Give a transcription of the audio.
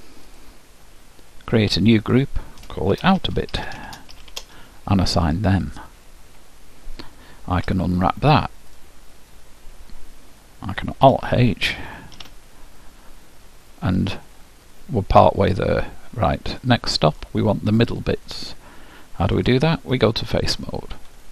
Create a new group, call it Outerbit, and assign them. I can unwrap that. I can Alt-H, and we're part way there. Right, next stop, we want the middle bits. How do we do that? We go to face mode.